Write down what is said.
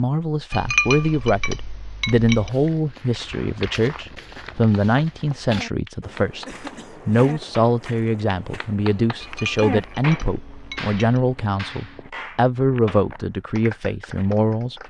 marvelous fact worthy of record that in the whole history of the Church, from the 19th century to the first, no solitary example can be adduced to show that any pope or general council ever revoked a decree of faith or morals